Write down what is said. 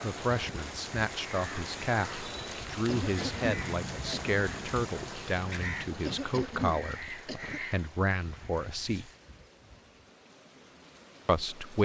The freshman snatched off his cap, drew his head like a scared turtle down into his coat collar, and ran for a seat.